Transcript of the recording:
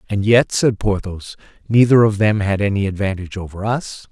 "And yet," said Porthos, "neither of them had any advantage over us."